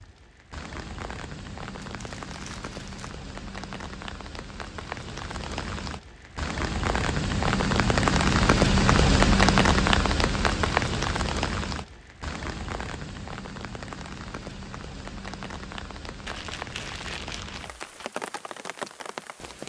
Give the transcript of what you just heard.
(no speech)